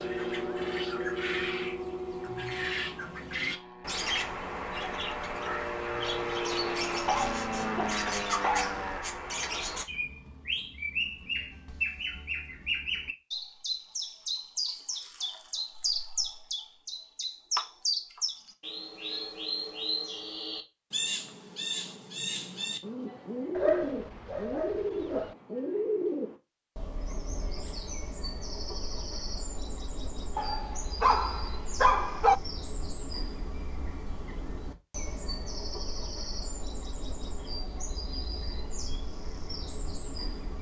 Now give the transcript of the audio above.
(no speech)